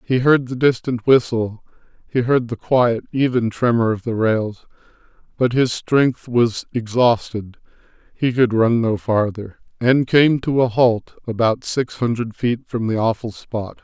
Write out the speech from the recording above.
He heard the distant whistle. He heard the quiet, even tremor of the rails. But his strength was exhausted. He could run no farther, and came to a halt about 600 feet from the awful spot.